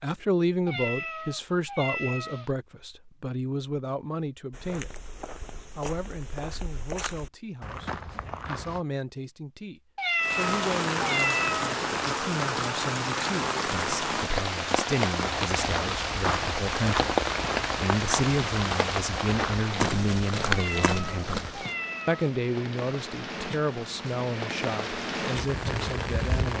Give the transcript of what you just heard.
After leaving the boat, his first thought was of breakfast, but he was without money to obtain it. However, in passing a wholesale tea house, he saw a man tasting tea, so he went in and asked if he might have some of the tea. Thus, the power of Justinian was established throughout the whole country, and the city of Rome was again under the dominion of a Roman emperor. The second day we noticed a terrible smell in the shop, as if from some dead animal.